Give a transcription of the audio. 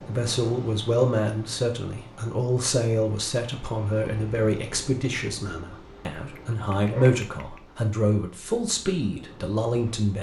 The vessel was well manned, certainly, and all sail was set upon her in a very expeditious manner. Out and hired a motor car, and drove at full speed to Lullington Bay.